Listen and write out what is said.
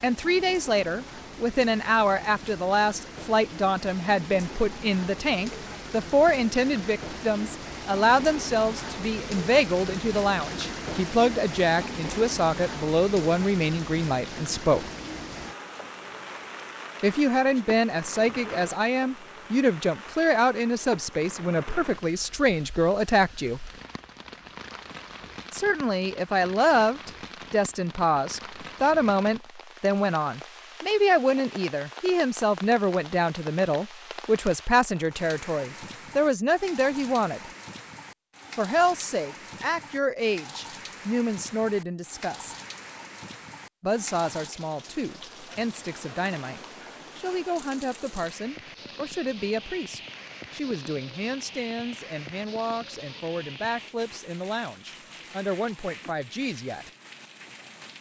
And 3 days later, within an hour after the last flight Dauntum had been put in the tank, the 4 intended victims allowed themselves to be inveigled into the lounge. He plugged a jack into a socket below the one remaining green light and spoke. If you hadn't been as psychic as I am, you'd have jumped clear out into subspace when a perfectly strange girl attacked you. Certainly, if I loved... Destin paused, thought a moment, then went on. Maybe I wouldn't either. He himself never went down to the middle, which was passenger territory. There was nothing there he wanted. For hell's sake, act your age, Newman snorted in disgust. Buzzsaws are small too, and sticks of dynamite. Shall we go hunt up the parson, or should it be a priest? She was doing handstands and hand walks and forward and back flips in the lounge. Under 1.5 Gs yet.